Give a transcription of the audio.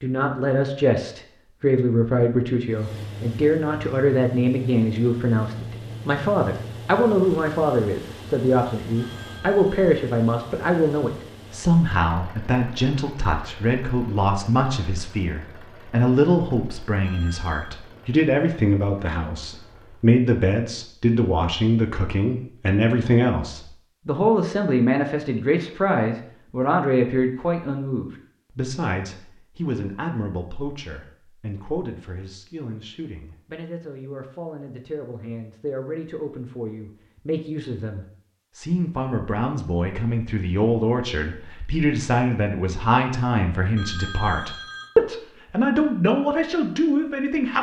"Do not let us jest," gravely replied Bertuccio, "and dare not to utter that name again as you have pronounced it." "My father! I will know who my father is," said the obstinate youth. "I will perish if I must, but I will know it." Somehow, at that gentle touch, Redcoat lost much of his fear, and a little hope sprang in his heart. He did everything about the house, made the beds, did the washing, the cooking, and everything else. The whole assembly manifested great surprise, but Andre appeared quite unmoved. Besides, he was an admirable poacher, and quoted for his skill in shooting. "Benedetto, you are fallen into terrible hands. They are ready to open for you. Make use of them." Seeing Farmer Brown's boy coming through the old orchard, Peter decided that it was high time for him to depart. "And I don't know what I shall do if anything happens